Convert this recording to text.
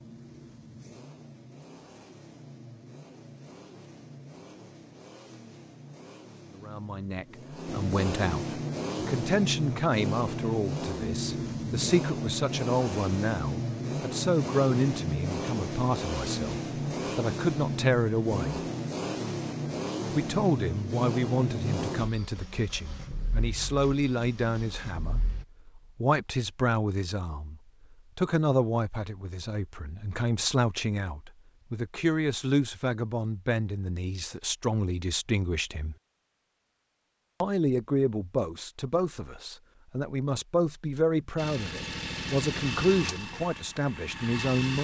around my neck and went out. Contention came after all to this. The secret was such an old one now, had so grown into me and become a part of myself, that I could not tear it away. We told him why we wanted him to come into the kitchen, and he slowly laid down his hammer, wiped his brow with his arm, took another wipe at it with his apron, and came slouching out, with a curious loose vagabond bend in the knees that strongly distinguished him. Highly agreeable boast to both of us, and that we must both be very proud of it, was a conclusion quite established in his own mind.